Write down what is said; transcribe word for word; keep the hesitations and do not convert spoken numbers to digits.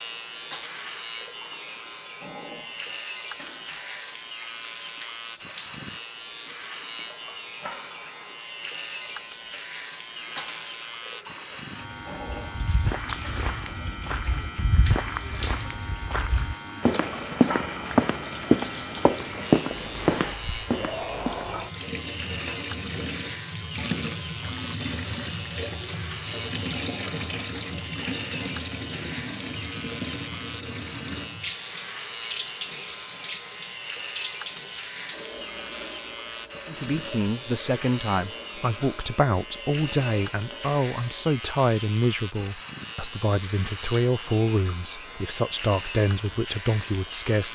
To be king the second time. I've walked about all day and oh, I'm so tired and miserable. That's divided into three or four rooms, with such dark dens with which a donkey would scarcely